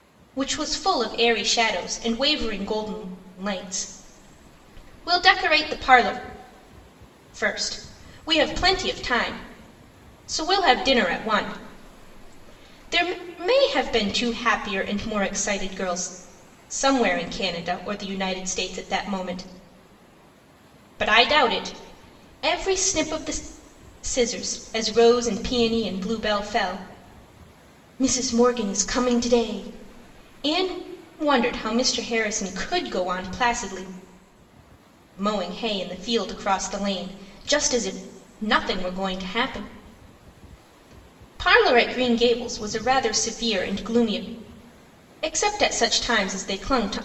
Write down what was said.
which was full of airy shadows and wavering golden lights. "We'll decorate the parlor first. We have plenty of time, so we'll have dinner at 1. There may have been 2 happier and more excited girls somewhere in Canada or the United States at that moment, but I doubt it. Every snip of the scissors as Rose and Peony and Bluebell fell. Mrs. Morgan is coming today. Anne wondered how Mr. Harrison could go on placidly mowing hay in the field across the lane, just as if nothing were going to happen. Parlor at Green Gables was a rather severe and gloomy, except at such times as they clung to